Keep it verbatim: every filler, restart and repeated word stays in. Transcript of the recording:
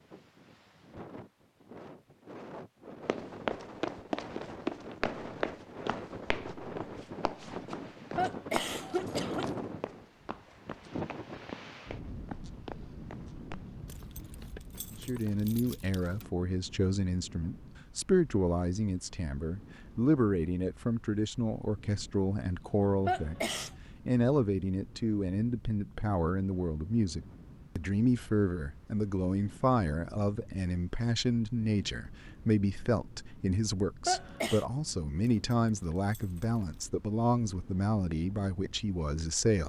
In a new era for his chosen instrument, spiritualizing its timbre, liberating it from traditional orchestral and choral effects, and elevating it to an independent power in the world of music. The dreamy fervor and the glowing fire of an impassioned nature may be felt in his works, but also many times the lack of balance that belongs with the malady by which he was assailed.